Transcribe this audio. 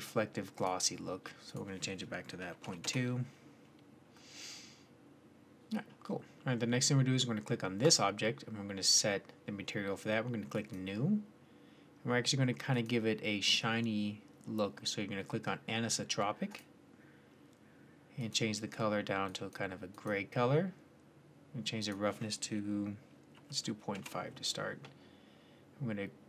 reflective glossy look. So we're going to change it back to that 0.2. Alright, cool. Alright, the next thing we're going to do is we're going to click on this object and we're going to set the material for that. We're going to click new. And we're actually going to kind of give it a shiny look. So you're going to click on anisotropic and change the color down to kind of a gray color. And change the roughness to, let's do 0.5 to start. I'm going to